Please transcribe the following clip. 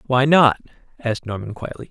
Why not? Asked Norman quietly.